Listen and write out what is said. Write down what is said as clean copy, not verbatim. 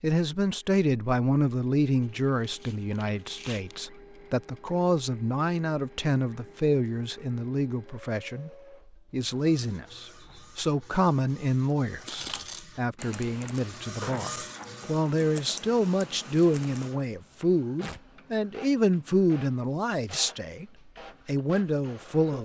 It has been stated by one of the leading jurists in the United States that the cause of 9 out of 10 of the failures in the legal profession is laziness, so common in lawyers after being admitted to the bar. While there is still much doing in the way of food, and even food in the live state, a window full of